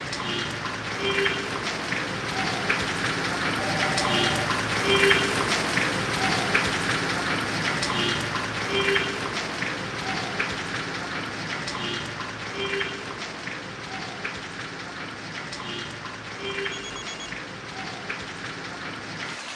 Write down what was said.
(no speech)